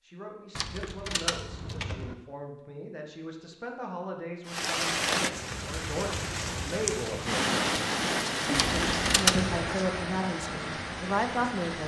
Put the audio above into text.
She wrote me stiff little notes, where she informed me that she was to spend the holidays with Mabel. Philip and Natalie arrived off Mayfair